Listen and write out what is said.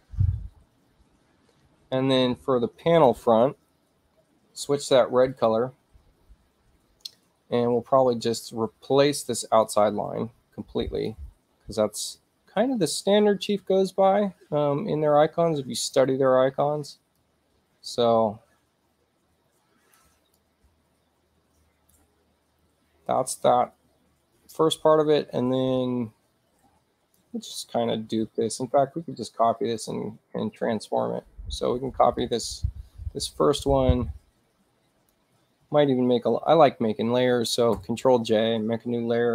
And then for the panel front, switch that red color. And we'll probably just replace this outside line completely, because that's kind of the standard Chief goes by in their icons if you study their icons. So that's that first part of it. And then we'll just kind of dupe this. In fact, we could just copy this and transform it. So we can copy this first one. Might even make I like making layers, so Control J and make a new layer.